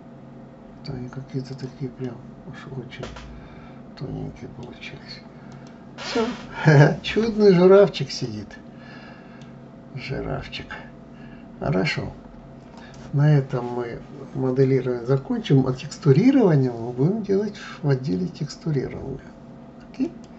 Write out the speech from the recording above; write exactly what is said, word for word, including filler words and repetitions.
То они какие-то такие прям уж очень тоненькие получились. Все, чудный жирафчик сидит. Жирафчик. Хорошо. На этом мы моделирование закончим. А текстурирование мы будем делать в отделе текстурирования. Окей?